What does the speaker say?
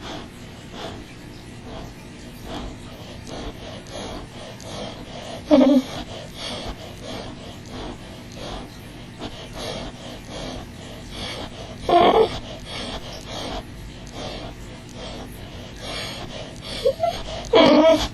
(no speech)